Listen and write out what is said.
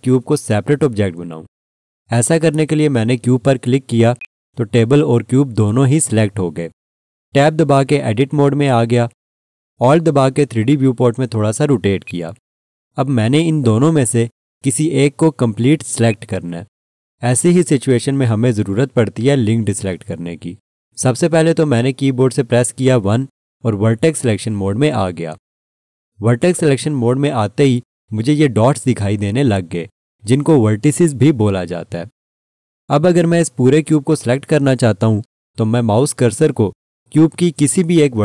Cube को separate object बनाऊं। ऐसा करने के लिए मैंने क्यूब पर क्लिक किया तो टेबल और क्यूब दोनों ही सिलेक्ट हो गए। टैब दबा के एडिट मोड में आ गया, ऑल्ट दबा के 3D व्यू पोर्ट में थोड़ा सा रोटेट किया। अब मैंने इन दोनों में से किसी एक को कंप्लीट सिलेक्ट करना है। ऐसी ही सिचुएशन में हमें ज़रूरत पड़ती है लिंक डिसेलेक्ट करने की। सबसे पहले तो मैंने कीबोर्ड से प्रेस किया 1 और वर्टेक्स सिलेक्शन मोड में आ गया। वर्टेक्स सिलेक्शन मोड में आते ही मुझे ये डॉट्स दिखाई देने लग गए, जिनको वर्टिसेस भी बोला जाता है। अब अगर मैं इस पूरे क्यूब को सिलेक्ट करना चाहता हूँ तो मैं माउस कर्सर को क्यूब की किसी भी एक